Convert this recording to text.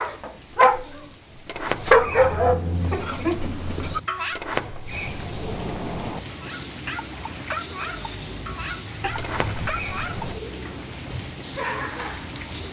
(no speech)